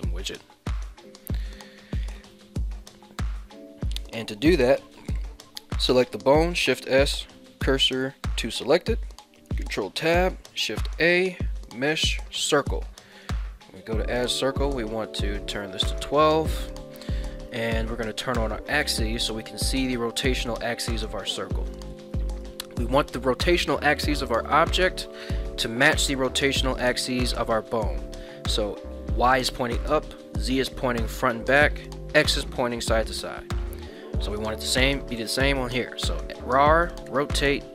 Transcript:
widget. And to do that, select the bone, Shift S, cursor to select it, Control Tab, Shift A, Mesh Circle. We go to Add Circle, we want to turn this to 12, and we're going to turn on our axes so we can see the rotational axes of our circle. We want the rotational axes of our object to match the rotational axes of our bone. So Y is pointing up, Z is pointing front and back, X is pointing side to side. So we want it to be the same on here. So RAR, rotate